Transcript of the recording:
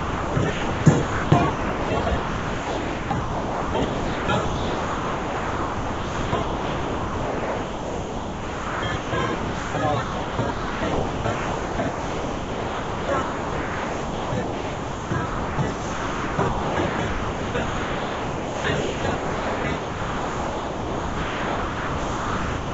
(no speech)